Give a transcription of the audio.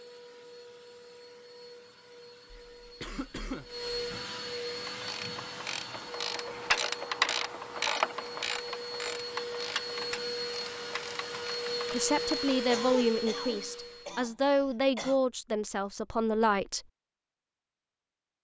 Perceptibly their volume increased, as though they gorged themselves upon the light.